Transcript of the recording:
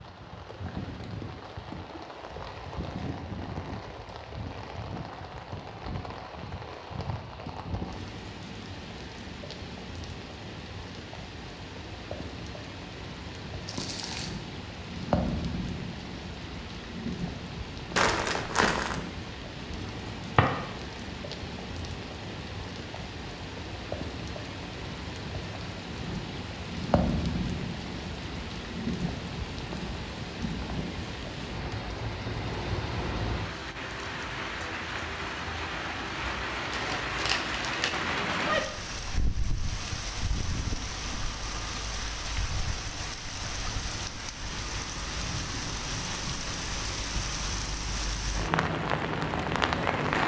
(no speech)